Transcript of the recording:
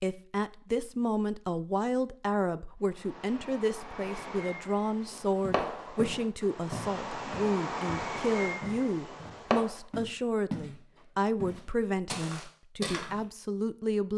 If at this moment a wild Arab were to enter this place with a drawn sword, wishing to assault, wound, and kill you, most assuredly I would prevent him, to be absolutely oblivious